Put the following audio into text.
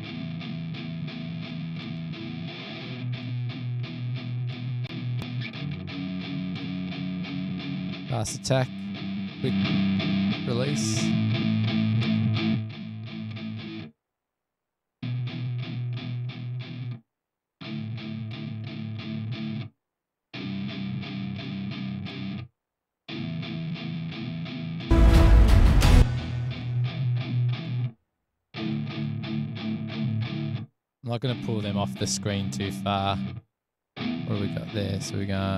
Fast attack. Quick release. I'm not going to pull them off the screen too far. What do we got there? So we're going